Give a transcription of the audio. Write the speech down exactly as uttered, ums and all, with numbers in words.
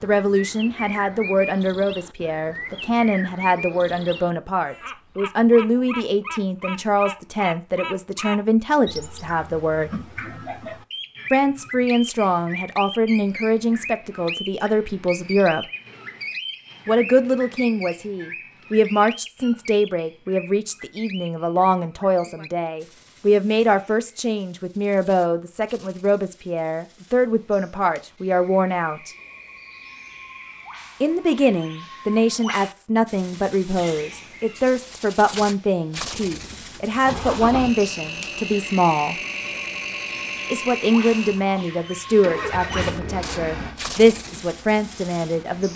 The Revolution had had the word under Robespierre. The Canon had had the word under Bonaparte. It was under Louis the eighteenth and Charles the tenth that it was the turn of intelligence to have the word. France, free and strong, had offered an encouraging spectacle to the other peoples of Europe. What a good little king was he! We have marched since daybreak, we have reached the evening of a long and toilsome day. We have made our first change with Mirabeau, the second with Robespierre, the third with Bonaparte. We are worn out. In the beginning, the nation asks nothing but repose. It thirsts for but one thing, peace. It has but one ambition, to be small. This is what England demanded of the Stuarts after the Protectorate. This is what France demanded of the